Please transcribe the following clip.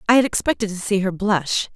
I had expected to see her blush,